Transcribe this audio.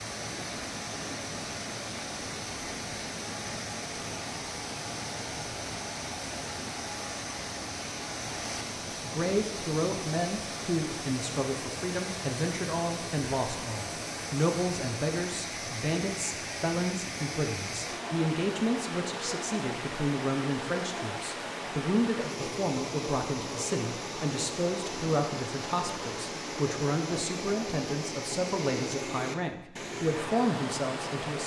Brave, heroic men who, in the struggle for freedom, had ventured all and lost all. Nobles and beggars, bandits, felons, and brigands. The engagements which succeeded between the Roman and French troops, the wounded of the former were brought into the city and disposed throughout the different hospitals, which were under the superintendence of several ladies of high rank, who had formed themselves into a